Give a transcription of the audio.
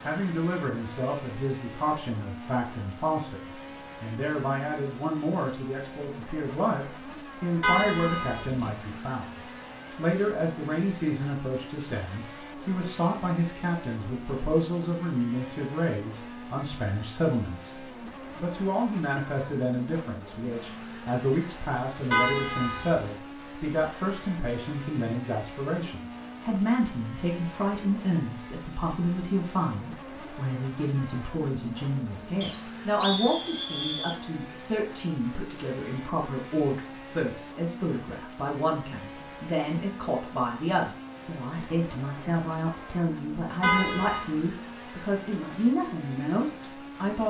having delivered himself of his decoction of fact and falsehood, and thereby added one more to the exploits of Peter Blood, he inquired where the captain might be found. Later, as the rainy season approached its end, he was sought by his captains with proposals of remunerative raids on Spanish settlements. But to all he manifested an indifference which, as the weeks passed and the weather became settled, begot first impatience and then exasperation. Had Manton taken fright in earnest at the possibility of finding where Giddings employed a genuine scale? Now I want the scenes up to 13 put together in proper order, first as photographed by one character, then as caught by the other. Well, I says to myself I ought to tell you, but I don't like to, because it might be nothing, you know. I thought